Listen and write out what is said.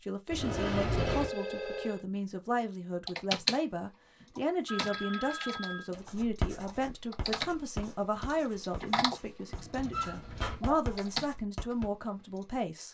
Fuel efficiency makes it possible to procure the means of livelihood with less labor, the energies of the industrious members of the community are bent to the compassing of a higher result in conspicuous expenditure, rather than slackened to a more comfortable pace.